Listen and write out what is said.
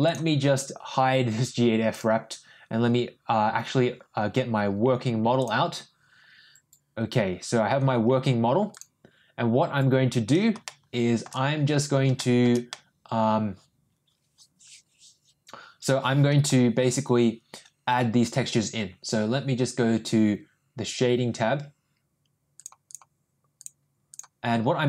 Let me just hide this G8F wrapped and let me actually get my working model out. Okay, so I have my working model, and what I'm going to do is I'm just going to basically add these textures in. So let me just go to the shading tab, and what I'm